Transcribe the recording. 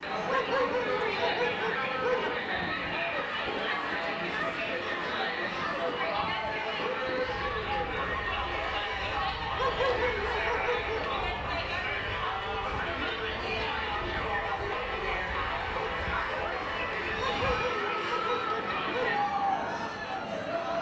(no speech)